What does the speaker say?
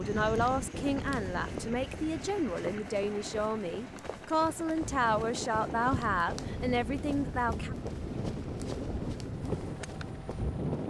And I will ask King Anlaf to make thee a general in the Danish army. Castle and tower shalt thou have, and everything that thou canst.